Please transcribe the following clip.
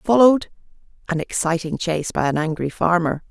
Followed an exciting chase by an angry farmer.